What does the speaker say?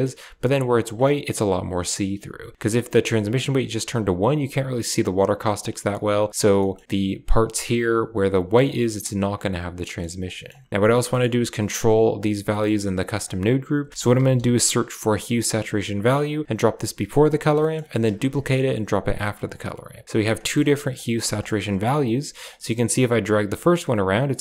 is, but then where it's white, it's a lot more see-through. Because if the transmission weight just turned to 1, you can't really see the water caustics that well. So the parts here where the white is, it's not going to have the transmission. Now what I also want to do is control these values in the custom node group. So what I'm going to do is search for a hue saturation value and drop this before the color ramp, and then duplicate it and drop it after the color ramp. So we have 2 different hue saturation values. So you can see if I drag the first one around, it's